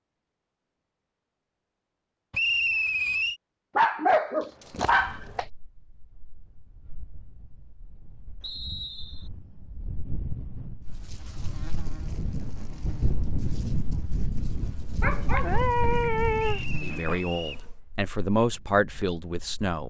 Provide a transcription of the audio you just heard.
Very old, and for the most part filled with snow.